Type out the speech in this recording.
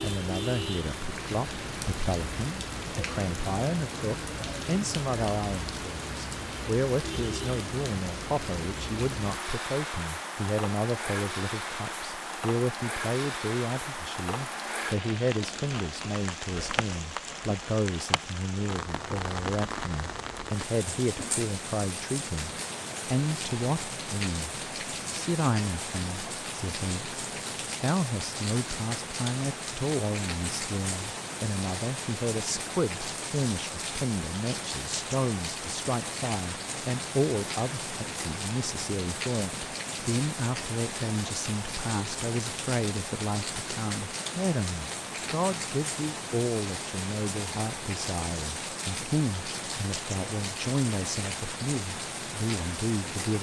and another here to block the Falcon, a Crampire, and a Crook, and some other arrows, wherewith there is no drawn or coffer which he would not pick open. He had another full of little cups, wherewith he played very artificially, for he had his fingers made to his hand, like those of the Minerva or Arachne, and had heretofore cried treacle. And to what end? Said I nothing, said he. Thou hast no pastime at all in this world. In another he had a squid furnished with tinder, matches, stones to strike fire, and all other factories necessary for it. Then after that danger seemed past, I was afraid of the life to come. Adam, God give thee all that your noble heart desires, and King, and if thou wilt join thyself with me, we will indeed the